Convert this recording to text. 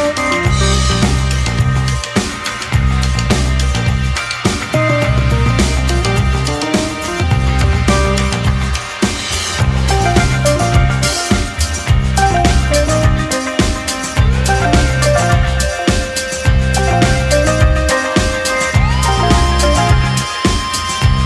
(no speech)